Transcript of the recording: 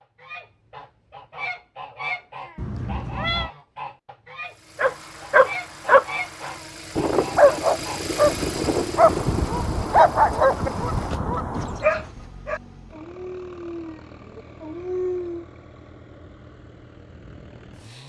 (no speech)